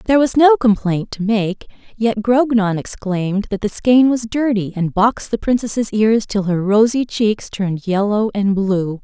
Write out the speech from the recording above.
There was no complaint to make, yet Grognon exclaimed that the skein was dirty and boxed the princess's ears till her rosy cheeks turned yellow and blue.